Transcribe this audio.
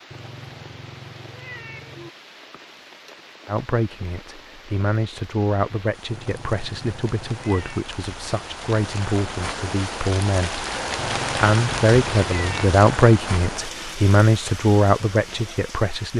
Without breaking it, he managed to draw out the wretched yet precious little bit of wood which was of such great importance to these poor men, and, very cleverly, without breaking it, he managed to draw out the wretched yet precious